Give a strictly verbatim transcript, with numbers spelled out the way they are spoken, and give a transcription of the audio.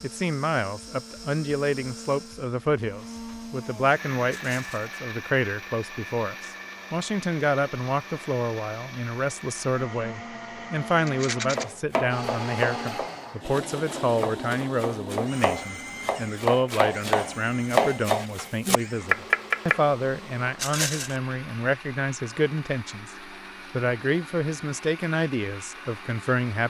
It seemed miles up the undulating slopes of the foothills, with the black and white ramparts of the crater close before us. Washington got up and walked the floor a while in a restless sort of way, and finally was about to sit down on the hair trunk. The ports of its hull were tiny rows of illumination, and the glow of light under its rounding upper dome was faintly visible. My father, and I honor his memory and recognize his good intentions, but I grieve for his mistaken ideas of conferring happiness.